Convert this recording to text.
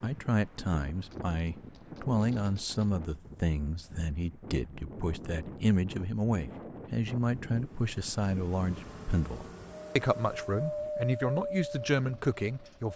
I try at times, by dwelling on some of the things that he did, to push that image of him away, as you might try to push aside a large pendulum. Take up much room, and if you're not used to German cooking, you'll